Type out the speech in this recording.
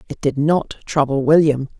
It did not trouble William.